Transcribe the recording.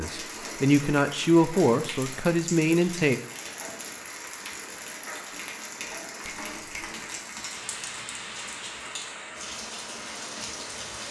and you cannot shoe a horse or cut his mane and tail.